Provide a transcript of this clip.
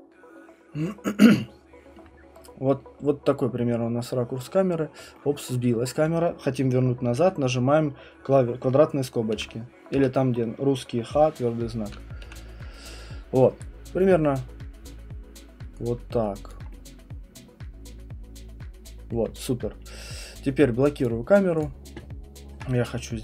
Вот такой примерно у нас ракурс камеры. Опс, сбилась камера. Хотим вернуть назад, нажимаем квадратные скобочки. Или там, где русский Х, твердый знак. Вот, примерно вот так. Вот, супер. Теперь блокирую камеру. Я хочу